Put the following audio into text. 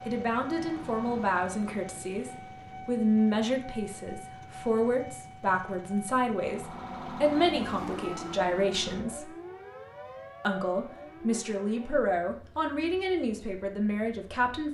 It abounded in formal bows and courtesies, with measured paces, forwards, backwards, and sideways, and many complicated gyrations. Uncle, Mr. Lee Perot, on reading in a newspaper the marriage of Captain